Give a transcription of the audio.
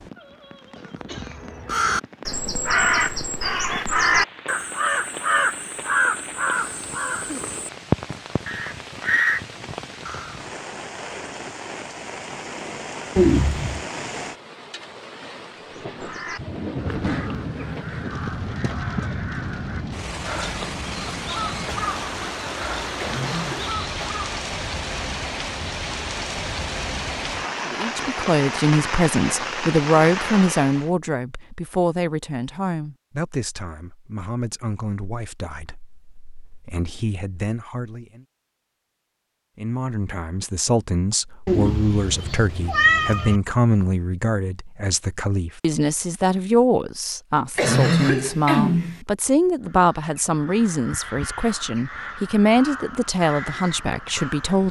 Each be clothed in his presence with a robe from his own wardrobe before they returned home. About this time, Muhammad's uncle and wife died, and he had then hardly any. In modern times, the sultans, or rulers of Turkey, have been commonly regarded as the caliph. "Business is that of yours?" asked the sultan with a smile. But seeing that the barber had some reasons for his question, he commanded that the tale of the hunchback should be told.